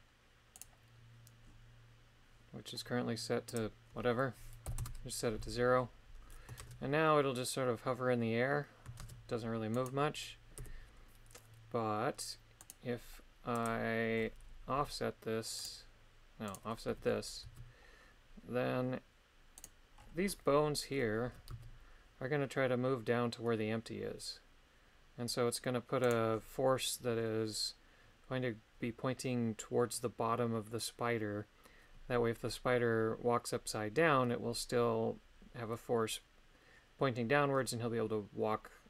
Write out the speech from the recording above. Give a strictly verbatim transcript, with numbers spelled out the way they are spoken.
which is currently set to whatever. Just set it to zero. And now it'll just sort of hover in the air. Doesn't really move much. But if I offset this, no, offset this, then these bones here are going to try to move down to where the empty is. And so it's going to put a force that is going to be pointing towards the bottom of the spider. That way if the spider walks upside down, it will still have a force pointing downwards and he'll be able to walk